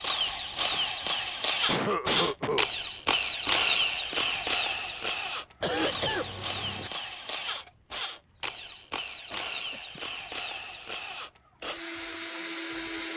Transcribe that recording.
(no speech)